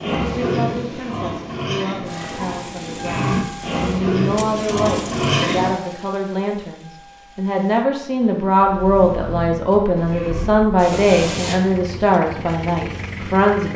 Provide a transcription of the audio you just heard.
The lovely princess grew up in her palace underground, and knew no other light but that of the coloured lanterns, and had never seen the broad world that lies open under the sun by day and under the stars by night. Franz